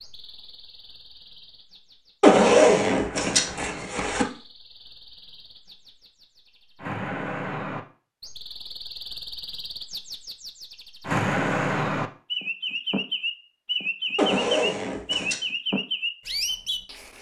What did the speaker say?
(no speech)